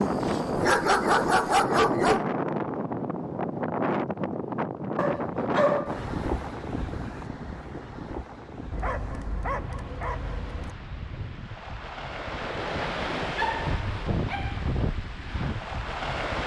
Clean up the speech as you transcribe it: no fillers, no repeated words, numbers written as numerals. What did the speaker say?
(no speech)